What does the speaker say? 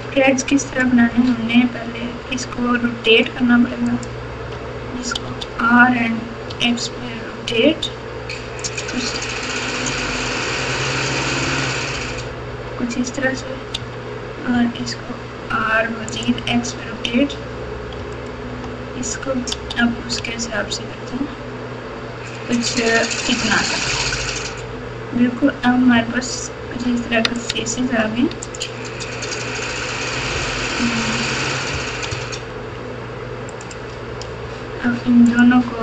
Threads किस तरह बनाने हमने पहले इसको रोटेट करना पड़ेगा, इसको R एंड X पे रोटेट, कुछ इस तरह से, और इसको R मजीद X पे रोटेट, इसको अब उसके हिसाब से करते हैं कुछ इतना बिल्कुल। अब हमारे पास कुछ इस तरह के फेसेस आ गए। अब इन दोनों को